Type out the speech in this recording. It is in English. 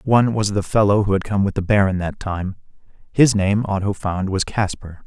One was the fellow who had come with the Baron that time. His name, Otto found, was Caspar.